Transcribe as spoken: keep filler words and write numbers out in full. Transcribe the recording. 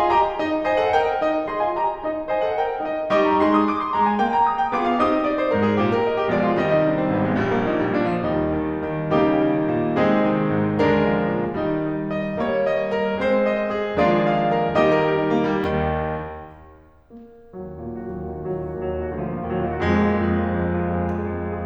(no speech)